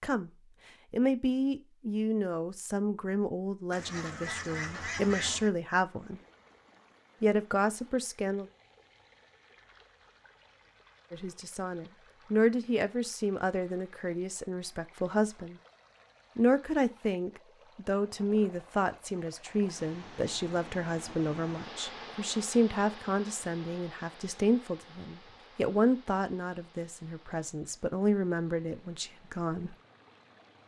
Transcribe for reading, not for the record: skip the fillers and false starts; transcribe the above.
Come, it may be you know some grim old legend of this ruin. It must surely have one. Yet if gossip or scandal his dishonor, nor did he ever seem other than a courteous and respectful husband. Nor could I think, though to me the thought seemed as treason, that she loved her husband overmuch, for she seemed half condescending and half disdainful to him. Yet one thought not of this in her presence, but only remembered it when she had gone.